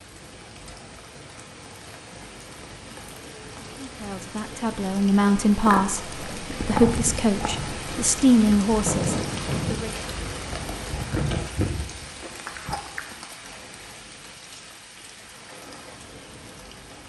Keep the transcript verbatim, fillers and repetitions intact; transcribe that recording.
Details of that tableau on the mountain pass, the hopeless coach, the steaming horses, the